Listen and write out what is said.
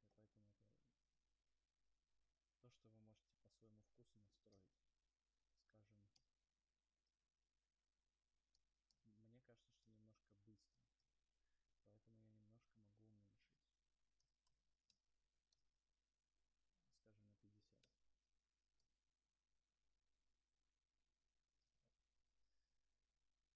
И поэтому это то, что вы можете по своему вкусу настроить. Скажем, мне кажется, что немножко быстро. Поэтому я немножко могу уменьшить. Скажем, на 50.